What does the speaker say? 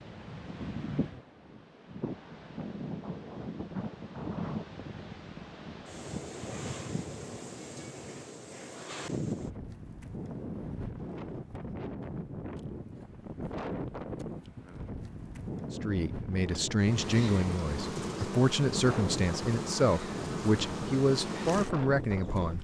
Street made a strange jingling noise, a fortunate circumstance in itself, which he was far from reckoning upon.